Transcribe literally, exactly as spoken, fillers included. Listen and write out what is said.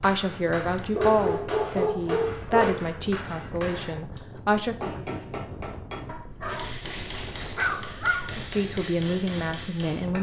"I shall hear about you all," said he; "that is my chief consolation. I shall... The streets will be a moving mass of men and women.